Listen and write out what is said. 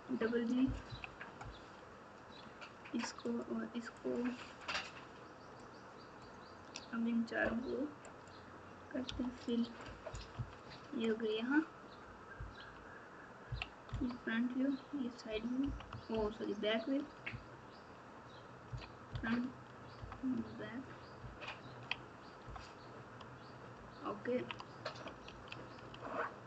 Double B, इसको और इसको हम इन चारों को करते हैं फिल। ये हो गया यहाँ, ये फ्रंट व्यू, ये साइड व्यू, ओ sorry back view, front back, okay.